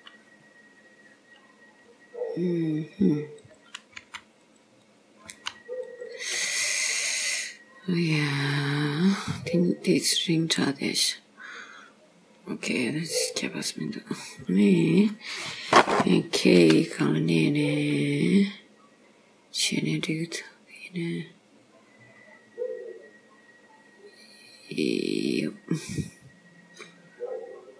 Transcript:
Ja, deze ring csadesh. Oké, dat is क्या बस में तो नहीं ओके कॉलोनी ने चेने दिखत ये